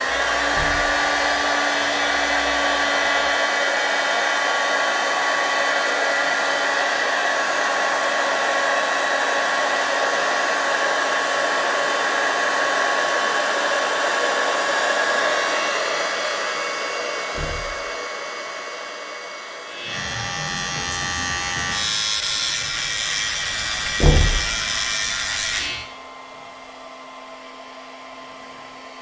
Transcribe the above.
(no speech)